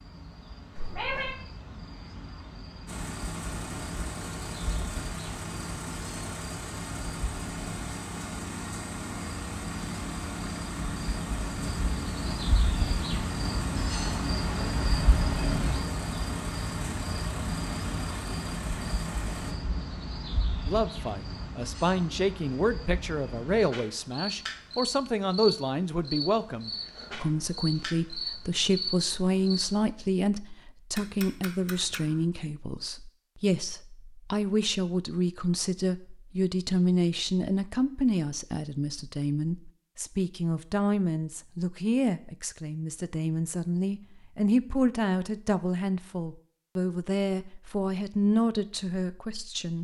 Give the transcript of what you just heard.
Love fight, a spine-shaking word picture of a railway smash, or something on those lines would be welcome. Consequently, the ship was swaying slightly and tugging at the restraining cables. Yes, I wish I would reconsider your determination and accompany us, added Mr. Damon. Speaking of diamonds, look here, exclaimed Mr. Damon suddenly, and he pulled out a double handful. Over there, for I had nodded to her question.